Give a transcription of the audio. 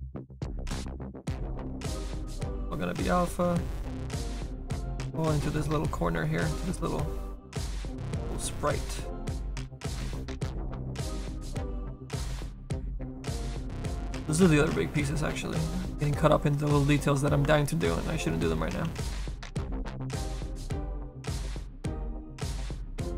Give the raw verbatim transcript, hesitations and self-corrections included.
We're gonna be alpha. Going to this little corner here, to this little, little sprite. Those are the other big pieces actually. Getting caught up into the little details that I'm dying to do and I shouldn't do them right now.